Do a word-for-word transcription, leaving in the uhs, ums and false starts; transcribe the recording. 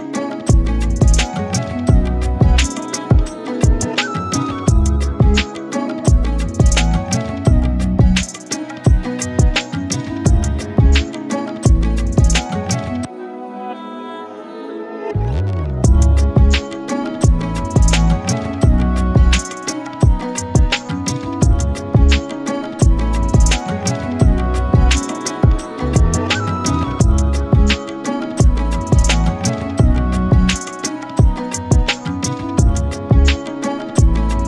(no speech)